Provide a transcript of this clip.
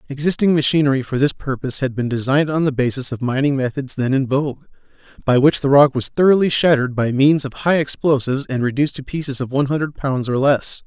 Existing machinery for this purpose had been designed on the basis of mining methods then in vogue, by which the rock was thoroughly shattered by means of high explosives and reduced to pieces of 100 pounds or less.